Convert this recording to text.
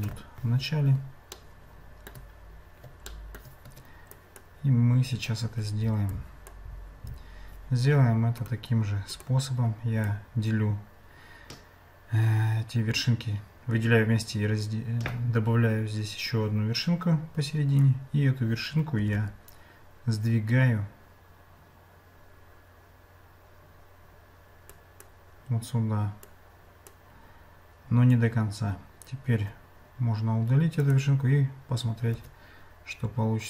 в начале. И мы сейчас это сделаем. Сделаем это таким же способом. Я делю эти вершинки, выделяю вместе и добавляю здесь еще одну вершинку посередине. И эту вершинку я сдвигаю вот сюда, но не до конца. Теперь можно удалить эту вершинку и посмотреть, что получится.